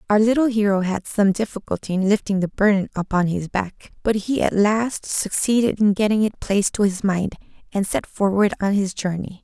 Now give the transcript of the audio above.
Our little hero had some difficulty in lifting the burden upon his back, but he at last succeeded in getting it placed to his mind and set forward on his journey.